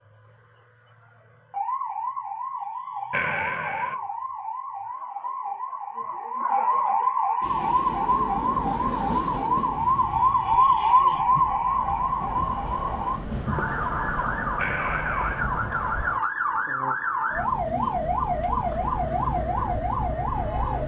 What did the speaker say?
(no speech)